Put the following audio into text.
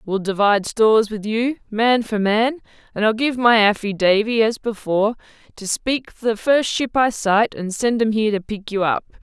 We'll divide stores with you, man for man, and I'll give my affidavy as before, to speak the first ship I sight and send 'em here to pick you up.